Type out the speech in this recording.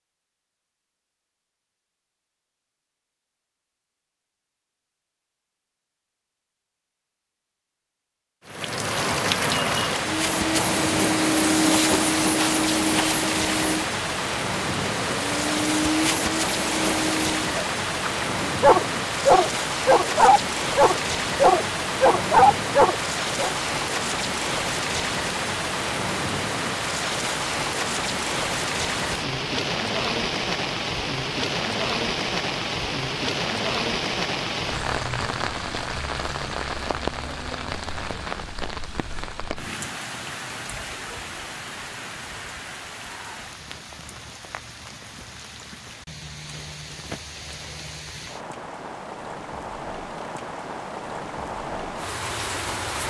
(no speech)